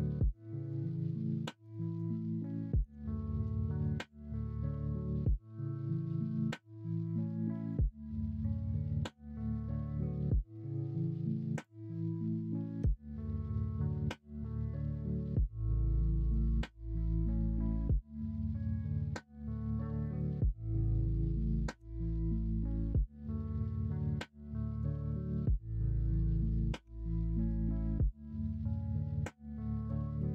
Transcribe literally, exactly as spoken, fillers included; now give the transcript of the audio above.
(no speech)